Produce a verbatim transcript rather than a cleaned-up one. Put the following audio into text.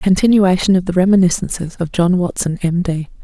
Continuation of the reminiscences of John Watson, M D